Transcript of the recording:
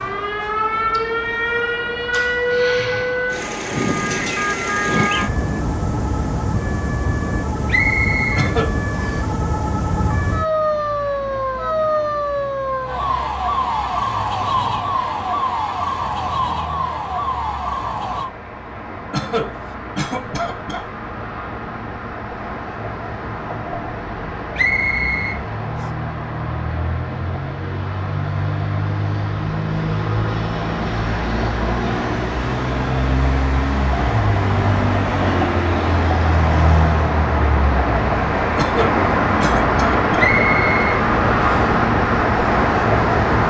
(no speech)